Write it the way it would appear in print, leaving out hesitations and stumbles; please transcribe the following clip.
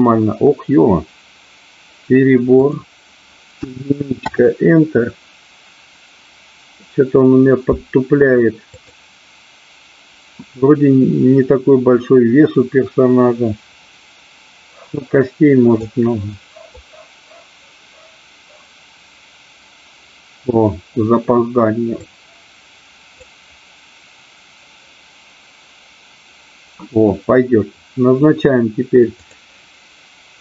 Нормально. Ох, ё. Перебор. Извините-ка, Enter. Что-то он у меня подтупляет. Вроде не такой большой вес у персонажа. Костей может много. О, запоздание. О, пойдет. Назначаем теперь